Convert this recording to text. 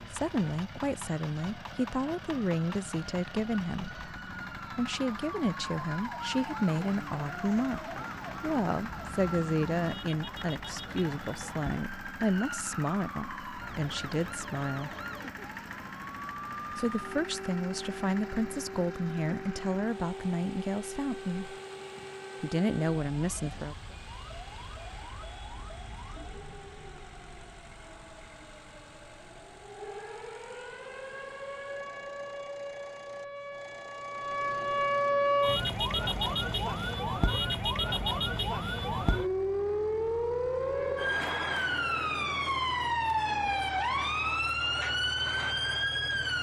Suddenly, quite suddenly, he thought of the ring Gauzita had given him. When she had given it to him, she had made an odd remark. "Well," said Gauzita in unexcusable slang, "I must smile." And she did smile. So the first thing was to find the Princess Goldenhair and tell her about the Nightingale's fountain. He didn't know what a misanthrope.